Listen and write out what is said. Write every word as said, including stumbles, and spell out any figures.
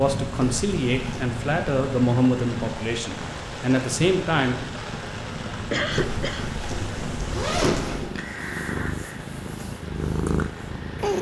was to conciliate and flatter the Mohammedan population, and at the same time